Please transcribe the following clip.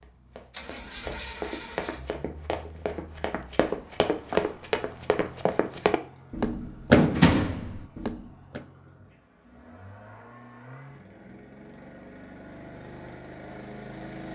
(no speech)